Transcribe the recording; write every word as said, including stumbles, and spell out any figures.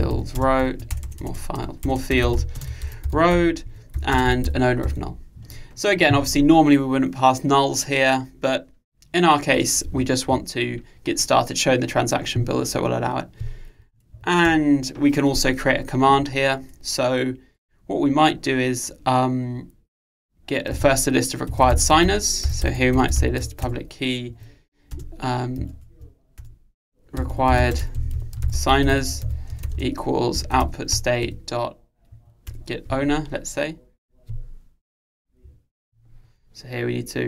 fields road, more files, more field road, and an owner of null. So again, obviously normally we wouldn't pass nulls here, but in our case, we just want to get started showing the transaction builder, so we'll allow it. And we can also create a command here. So what we might do is um, get first a list of required signers. So here we might say list of public key um, required signers equals output state dot get owner, let's say. So here we need to